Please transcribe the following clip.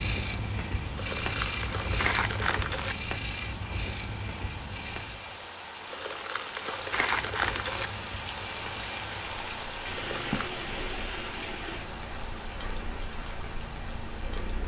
(no speech)